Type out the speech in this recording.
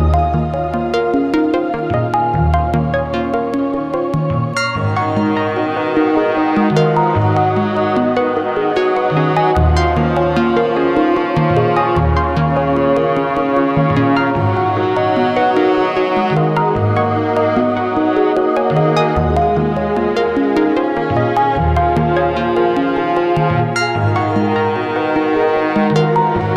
(no speech)